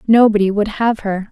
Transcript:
Nobody would have her.